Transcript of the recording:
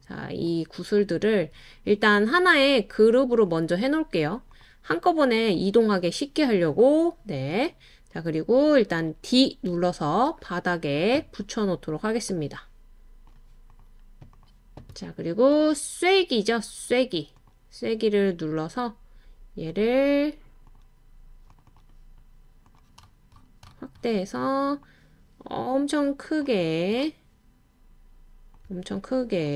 자, 이 구슬들을 일단 하나의 그룹으로 먼저 해 놓을게요. 한꺼번에 이동하기 쉽게 하려고. 네. 자, 그리고 일단 D 눌러서 바닥에 붙여 놓도록 하겠습니다. 자, 그리고 쐐기죠. 쐐기. 쐐기를 눌러서 얘를 확대해서 엄청 크게